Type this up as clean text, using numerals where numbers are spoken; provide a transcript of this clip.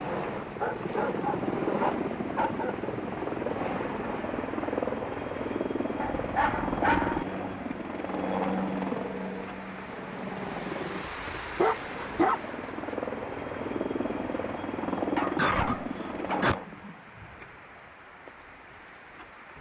(no speech)